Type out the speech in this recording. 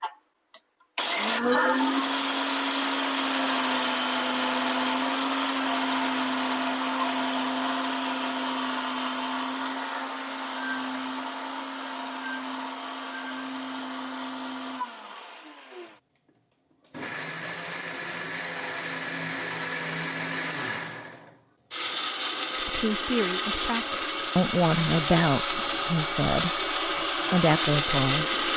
Through theory and practice. Don't want her about, he said, and after a pause,